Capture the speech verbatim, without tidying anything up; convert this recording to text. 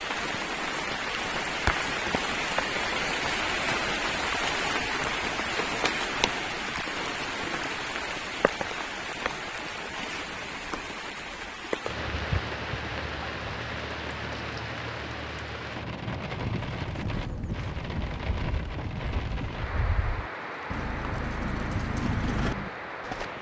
(no speech)